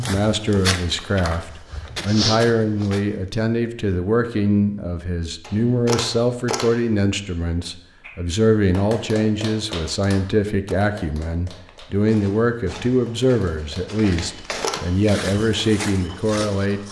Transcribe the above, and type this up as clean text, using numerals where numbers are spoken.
master of his craft, untiringly attentive to the working of his numerous self-recording instruments, observing all changes with scientific acumen, doing the work of 2 observers at least, and yet ever seeking to correlate